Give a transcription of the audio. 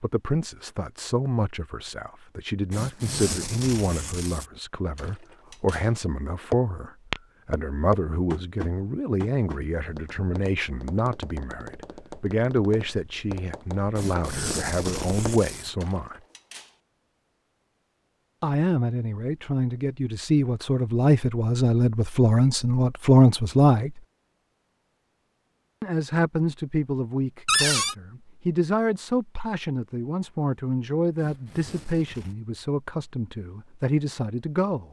But the princess thought so much of herself that she did not consider any one of her lovers clever or handsome enough for her, and her mother, who was getting really angry at her determination not to be married, began to wish that she had not allowed her to have her own way so much. I am, at any rate, trying to get you to see what sort of life it was I led with Florence and what Florence was like. As happens to people of weak character, he desired so passionately once more to enjoy that dissipation he was so accustomed to that he decided to go.